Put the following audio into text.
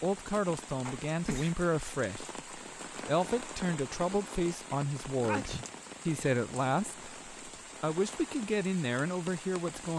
Old Cardlestone began to whimper afresh. Elphick turned a troubled face on his ward. He said at last, "I wish we could get in there and overhear what's going on."